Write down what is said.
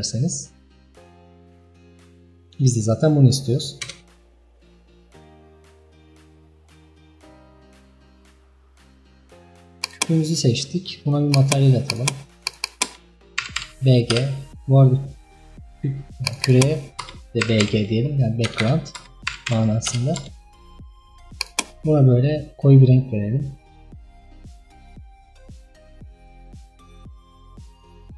derseniz. Biz de zaten bunu istiyoruz. Küpümüzü seçtik. Buna bir materyal atalım. BG. Bu arada küreye de BG diyelim. Yani background manasında. Buna böyle koyu bir renk verelim.